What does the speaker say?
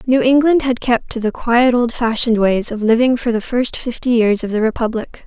New England had kept to the quiet old-fashioned ways of living for the first 50 years of the Republic.